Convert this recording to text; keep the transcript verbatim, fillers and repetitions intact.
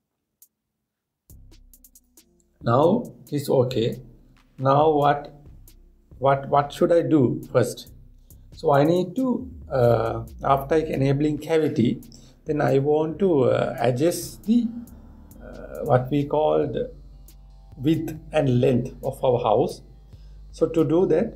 Now it's okay. Now what what what should I do first? So I need to uh, after enabling cavity, then I want to uh, adjust the uh, what we call the width and length of our house. So to do that,